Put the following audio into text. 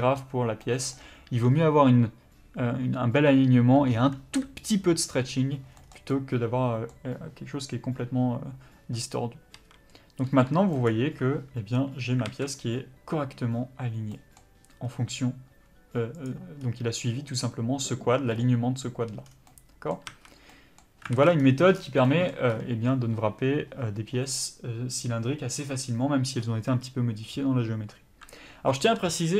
grave pour la pièce. Il vaut mieux avoir un bel alignement et un tout petit peu de stretching plutôt que d'avoir quelque chose qui est complètement distordu. Donc maintenant, vous voyez que j'ai ma pièce qui est correctement alignée en fonction. Donc il a suivi tout simplement ce quad, l'alignement de ce quad-là. D'accord ? Voilà une méthode qui permet de ne wrapper des pièces cylindriques assez facilement, même si elles ont été un petit peu modifiées dans la géométrie. Alors je tiens à préciser